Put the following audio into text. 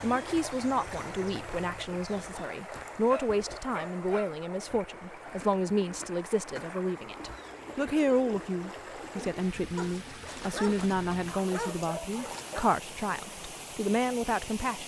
The Marquise was not one to weep when action was necessary, nor to waste time in bewailing a misfortune, as long as means still existed of relieving it. "Look here, all of you," he said entreatingly, as soon as Nana had gone into the bathroom. Cart triumphed. To the man without compassion,